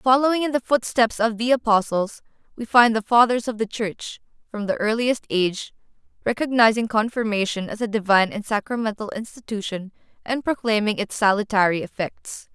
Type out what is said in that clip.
Following in the footsteps of the apostles, we find the fathers of the Church, from the earliest age, recognizing confirmation as a divine and sacramental institution and proclaiming its salutary effects.